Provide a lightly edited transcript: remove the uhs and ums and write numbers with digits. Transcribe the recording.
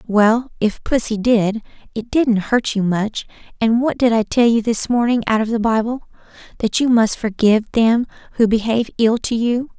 Well, if Pussy did, it didn't hurt you much. And what did I tell you this morning out of the Bible? That you must forgive them who behave ill to you?